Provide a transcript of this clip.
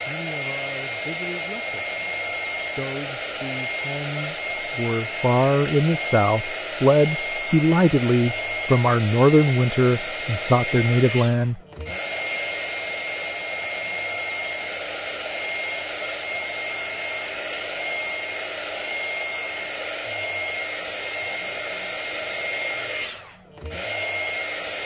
Many of our visitors left us. Those whose homes were far in the south fled delightedly from our northern winter and sought their native land.